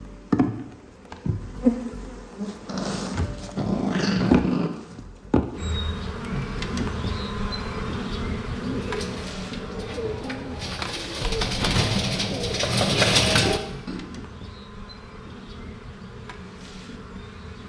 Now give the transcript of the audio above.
(no speech)